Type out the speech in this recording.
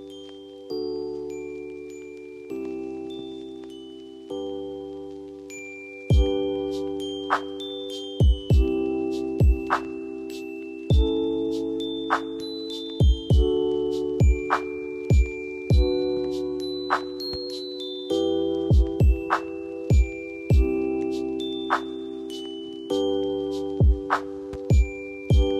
(no speech)